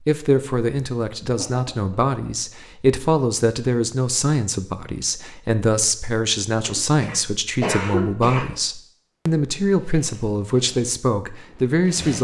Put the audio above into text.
If therefore the intellect does not know bodies, it follows that there is no science of bodies, and thus perishes natural science which treats of mobile bodies. In the material principle of which they spoke, the various results